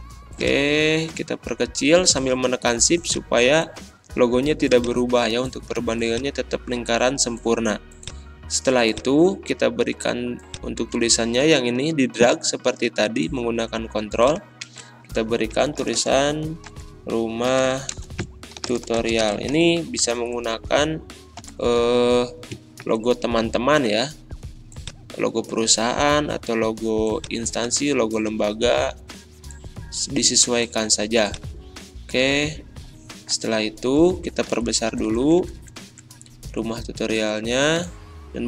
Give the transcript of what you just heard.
Oke, kita perkecil sambil menekan Shift supaya logonya tidak berubah ya, untuk perbandingannya tetap lingkaran sempurna. Setelah itu kita berikan untuk tulisannya yang ini di drag seperti tadi menggunakan kontrol. Kita berikan tulisan rumah tutorial. Ini bisa menggunakan logo teman-teman ya, logo perusahaan atau logo instansi, logo lembaga, disesuaikan saja. Oke, setelah itu kita perbesar dulu rumah tutorialnya.